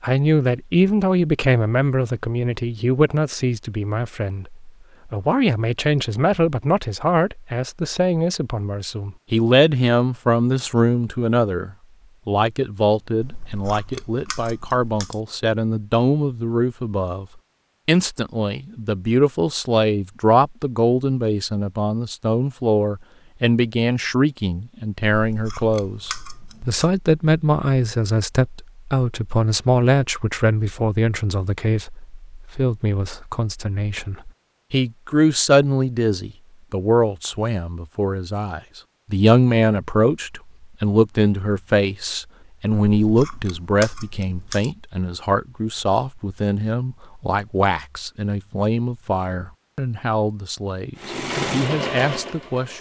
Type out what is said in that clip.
I knew that even though you became a member of the community, you would not cease to be my friend. A warrior may change his metal, but not his heart, as the saying is upon Barsoom. He led him from this room to another, like it vaulted, and like it lit by a carbuncle set in the dome of the roof above. Instantly the beautiful slave dropped the golden basin upon the stone floor and began shrieking and tearing her clothes. The sight that met my eyes as I stepped out upon a small ledge which ran before the entrance of the cave filled me with consternation. He grew suddenly dizzy. The world swam before his eyes. The young man approached and looked into her face, and when he looked, his breath became faint, and his heart grew soft within him like wax in a flame of fire. And howled the slaves. He has asked the question